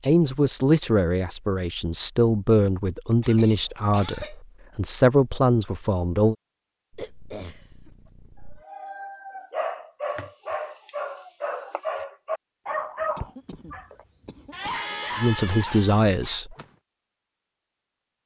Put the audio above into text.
Ainsworth's literary aspirations still burned with undiminished ardour, and several plans were formed only of his desires.